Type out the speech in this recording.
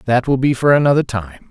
That will be for another time.